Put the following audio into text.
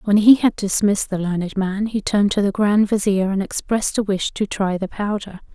When he had dismissed the learned man, he turned to the Grand Vizier and expressed a wish to try the powder.